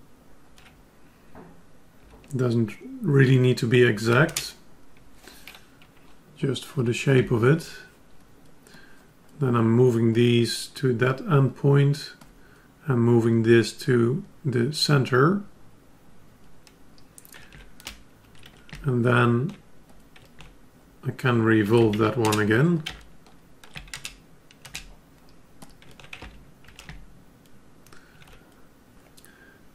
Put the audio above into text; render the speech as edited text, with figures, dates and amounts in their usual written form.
Doesn't really need to be exact, just for the shape of it. Then I'm moving these to that endpoint and moving this to the center. And then I can revolve that one again.